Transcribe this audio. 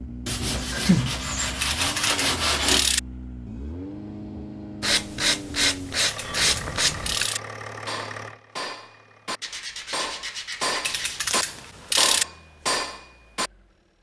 (no speech)